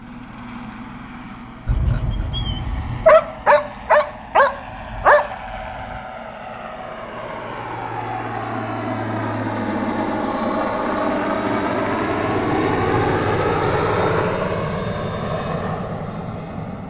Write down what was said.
(no speech)